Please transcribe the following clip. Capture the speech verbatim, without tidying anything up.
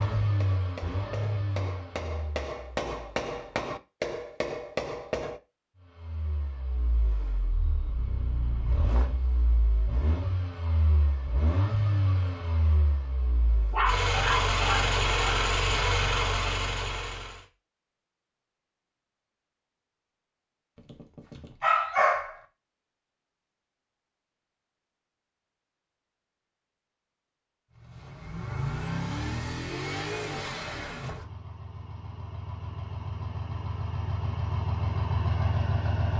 (no speech)